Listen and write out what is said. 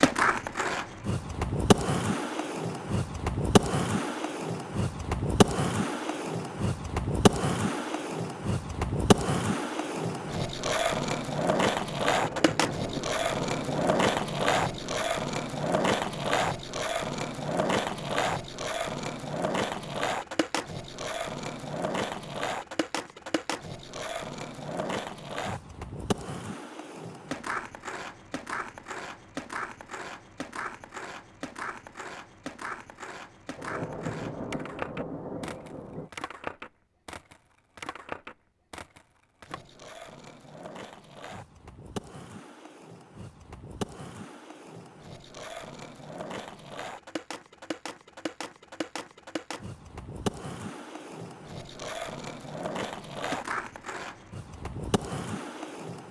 (no speech)